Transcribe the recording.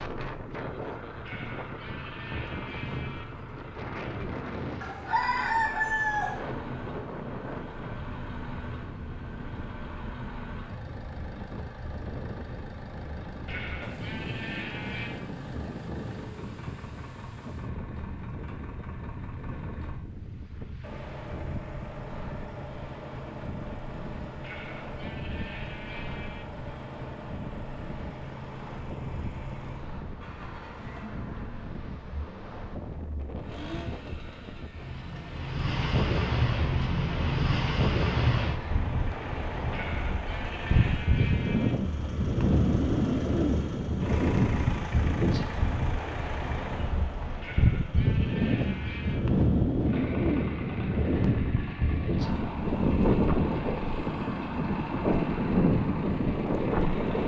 (no speech)